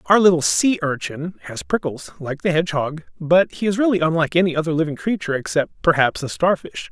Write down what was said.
Our little sea urchin has prickles, like the hedgehog, but he is really unlike any other living creature except perhaps a starfish.